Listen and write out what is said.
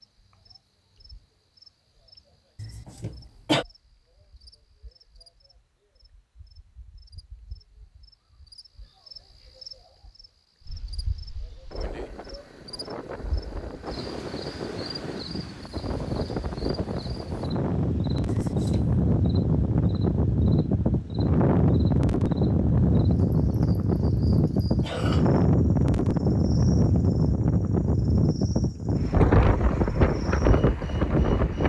(no speech)